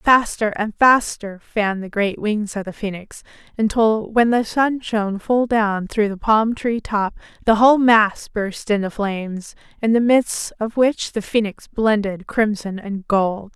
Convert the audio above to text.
Faster and faster fanned the great wings of the phoenix, until, when the sun shone full down through the palm tree top, the whole mass burst into flames, in the midst of which the phoenix blended crimson and gold.